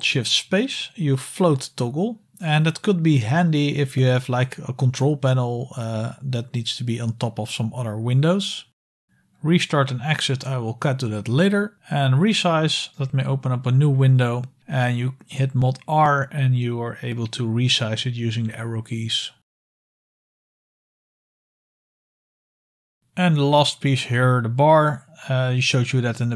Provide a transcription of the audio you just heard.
Shift Space, you float toggle. And that could be handy if you have like a control panel that needs to be on top of some other windows. Restart and exit, I will cut to that later. And resize, let me open up a new window. And you hit Mod R and you are able to resize it using the arrow keys. And the last piece here, the bar, it shows you that in the